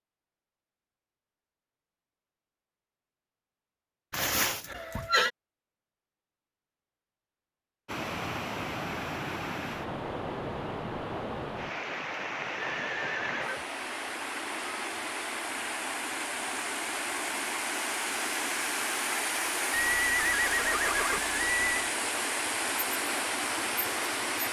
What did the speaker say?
(no speech)